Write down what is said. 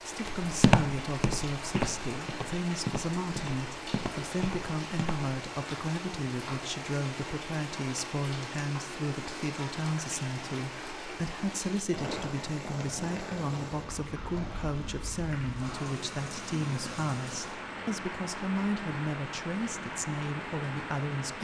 Stockholm Soviet officer of 60, famous as a Martinet, had then become enamored of the gravity with which she drove the proprieties pouring hands through the Cathedral Town Society, and had solicited to be taken beside her on the box of the cool coach of ceremony to which that team was harnessed, was because her mind had never traced its name or any other inscription.